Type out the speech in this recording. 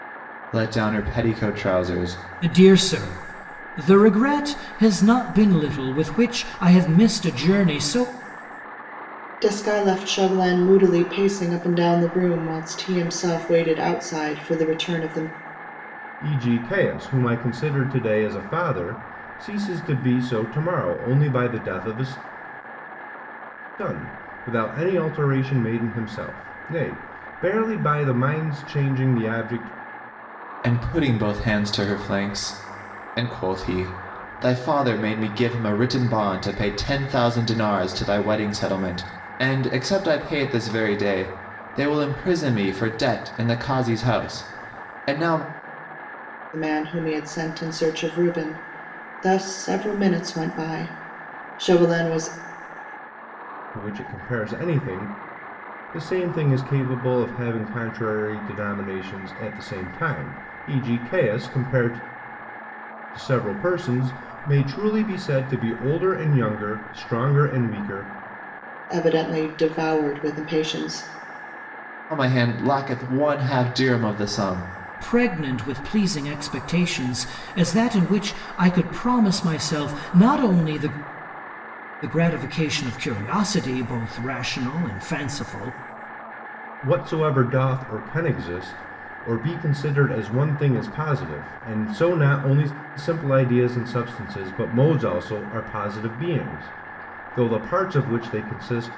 let down her petticoat trousers. Dear sir, the regret has not been little with which I have missed a journey so... Deskai left Chauvelin moodily pacing up and down the room whilst he himself waited outside for the return of them. E.g. Caius, whom I consider today as a father, ceases to be so tomorrow only by the death of his son, without any alteration made in himself, nay, barely by the mind's changing the object. And putting both hands to her flanks, and quoth he, Thy father made me give him a written bond to pay 10,000 dinars to thy wedding settlement, and, except I pay it this very day, they will imprison me for debt in the Qazi's house. And now... The man whom he had sent in search of Reuben. Thus several minutes went by. Chauvelin was... For which it compares anything, the same thing is capable of having contrary denominations at the same time, e.g. Caius, compared to several persons, may truly be said to be older and younger, stronger and weaker. Evidently devoured with impatience. On my hand lacketh 1/2 dirham of the sum. Pregnant with pleasing expectations, as that in which I could promise myself not only the gratification of curiosity, both rational and fanciful. Whatsoever doth or can exist, or be considered as one thing is positive, and so not only simple ideas and substances, but modes also, are positive beings, though the parts of which they consist